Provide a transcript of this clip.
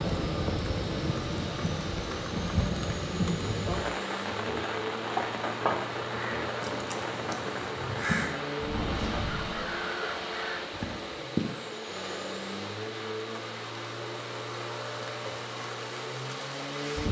(no speech)